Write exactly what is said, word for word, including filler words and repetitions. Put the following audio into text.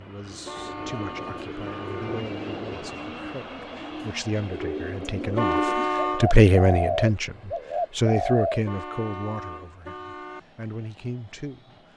was too much occupied with oiling the wheels of the cloak, which the undertaker had taken off, to pay him any attention. So they threw a can of cold water over him, and when he came to,